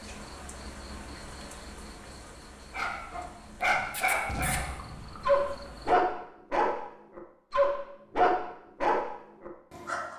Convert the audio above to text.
(no speech)